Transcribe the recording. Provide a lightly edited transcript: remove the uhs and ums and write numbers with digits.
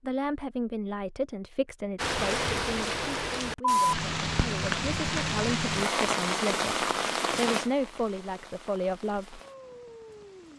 The lamp having been lighted and fixed in its place between the two windows of the Mrs. McCallum produced her son's letter. There was no folly like the folly of love.